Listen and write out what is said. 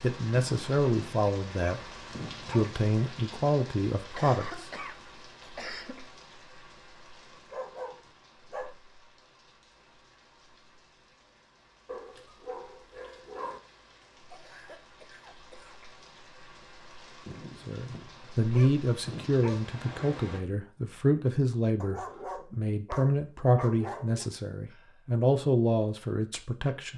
it necessarily followed that to obtain equality of products. The need of securing to the cultivator the fruit of his labor made permanent property necessary, and also laws for its protection.